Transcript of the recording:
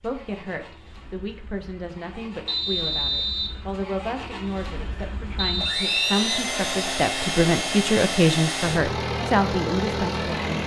Both get hurt. The weak person does nothing but squeal about it, while the robust ignores it except for trying to take some constructive step to prevent future occasions for hurt. Southie indispensable.